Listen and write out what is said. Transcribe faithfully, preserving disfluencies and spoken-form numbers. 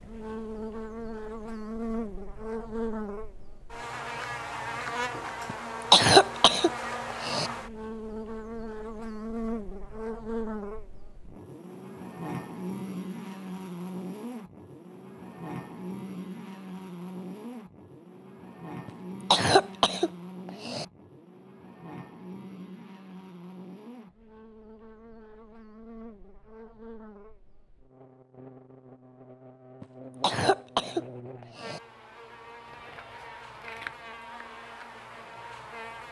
(no speech)